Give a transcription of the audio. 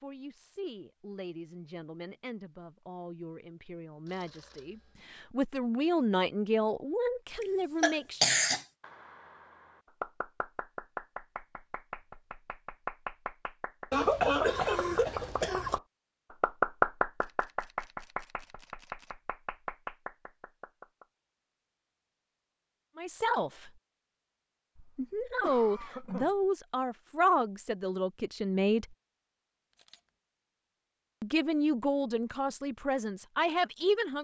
For you see, ladies and gentlemen, and above all your Imperial Majesty, with the real Nightingale, one can never make myself. No, those are frogs, said the little kitchen maid. Given you gold and costly presents. I have even hung